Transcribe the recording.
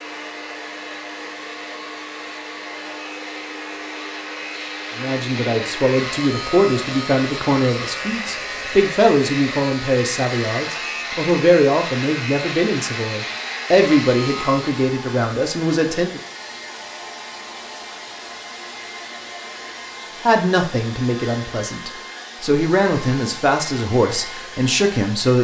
Imagine that I'd swallowed 2 of the porters to be found at the corner of the streets. Big fellows who didn't call in Paris Savoyards, although very often they'd never been in Savoy. Everybody had congregated around us and was attentive. Had nothing to make it unpleasant. So he ran with him as fast as a horse, and shook him so that